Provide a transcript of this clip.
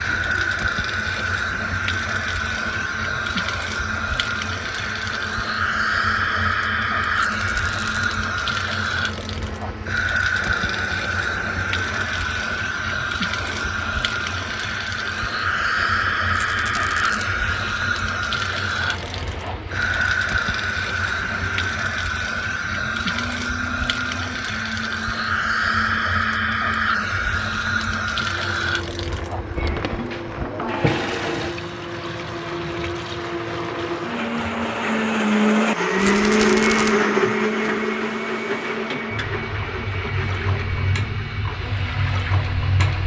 (no speech)